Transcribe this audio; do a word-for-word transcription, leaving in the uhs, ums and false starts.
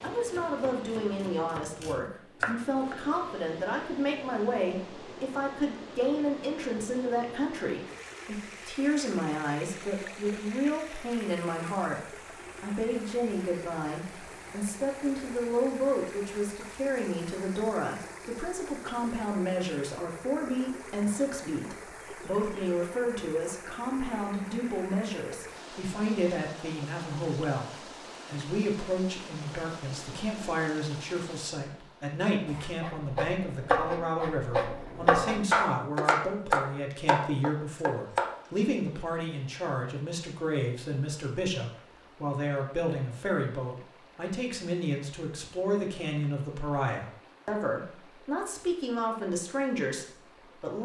I was not above doing any honest work, and felt confident that I could make my way if I could gain an entrance into that country. With tears in my eyes, but with real pain in my heart, I bade Jenny goodbye and stepped into the low boat which was to carry me to the Dora. The principal compound measures are four beat and six beat, both being referred to as compound duple measures. We find it at the Navajo Well. As we approach in the darkness, the campfire is a cheerful sight. At night, we camp on the bank of the Colorado River, on the same spot where our boat party had camped the year before, leaving the party in charge of Mister Graves and Mister Bishop while they are building a ferry boat. I take some Indians to explore the canyon of the Paria. Ever, not speaking often to strangers,